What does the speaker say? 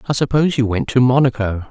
I suppose you went to Monaco.